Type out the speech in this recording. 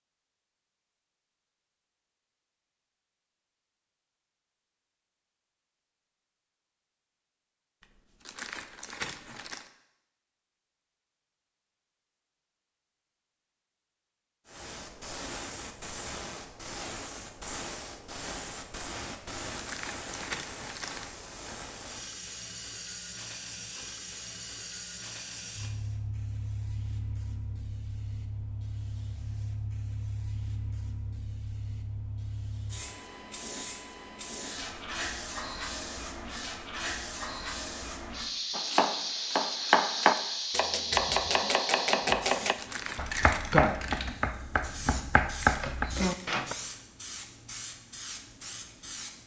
Cut.